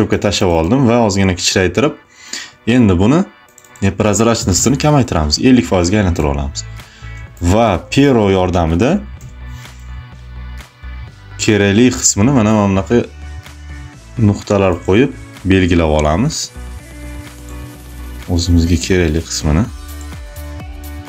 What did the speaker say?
Trubka tashlab oldim va ozgina kichraytirib, endi buni neprozrachностini kamaytiramiz, 50% ga aylantirib olamiz. Va pero yordamida kerakli qismini mana bunaqa nuqtalar qo'yib belgilab olamiz. O'zimizga kerakli qismini.